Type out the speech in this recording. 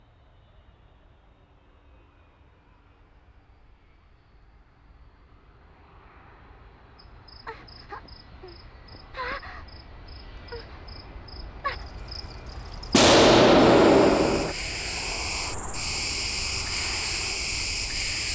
(no speech)